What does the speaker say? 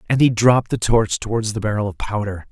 and he dropped the torch towards the barrel of powder.